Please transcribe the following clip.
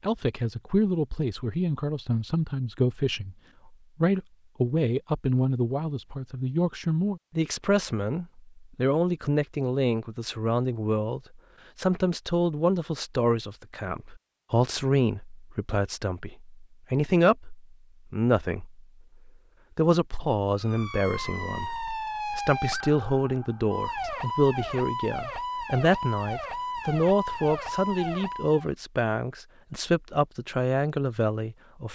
Elphick has a queer little place where he and Cardlestone sometimes go fishing, right away up in one of the wildest parts of the Yorkshire moor. The expressmen, their only connecting link with the surrounding world, sometimes told wonderful stories of the camp. "All serene," replied Stumpy. "Anything up?" "Nothing." There was a pause, an embarrassing one. Stumpy still holding the door, and we'll be here again. And that night the North Fork suddenly leaped over its banks and swept up the triangular valley of